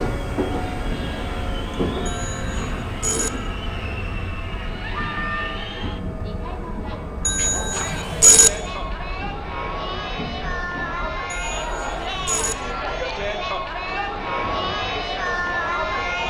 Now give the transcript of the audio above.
(no speech)